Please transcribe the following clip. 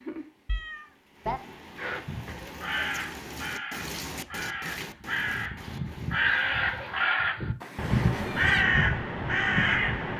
(no speech)